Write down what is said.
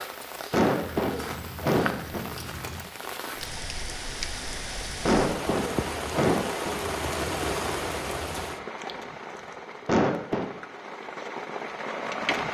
(no speech)